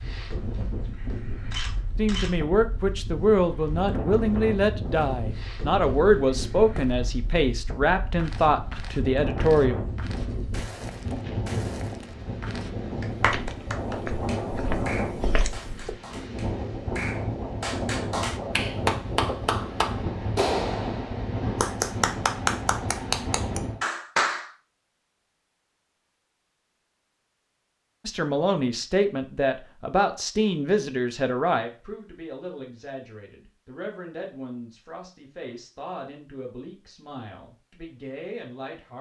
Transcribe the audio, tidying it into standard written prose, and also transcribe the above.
Seems to me work which the world will not willingly let die. Not a word was spoken as he paced, wrapped in thought, to the editorial. Mr. Maloney's statement that about Steen visitors had arrived proved to be a little exaggerated. The Reverend Edwin's frosty face thawed into a bleak smile. To be gay and light-hearted